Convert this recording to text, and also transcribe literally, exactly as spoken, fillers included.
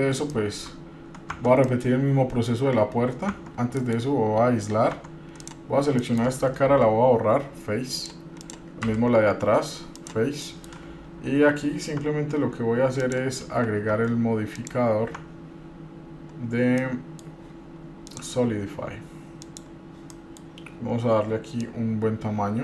Eso pues voy a repetir el mismo proceso de la puerta. Antes de eso voy a aislar. Voy a seleccionar esta cara, la voy a borrar, face. Lo mismo la de atrás, face. Y aquí simplemente lo que voy a hacer es agregar el modificador de Solidify. Vamos a darle aquí un buen tamaño.